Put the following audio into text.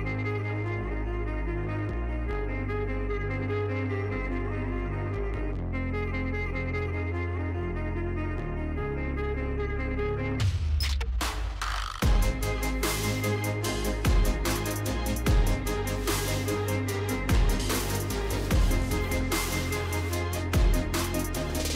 (no speech)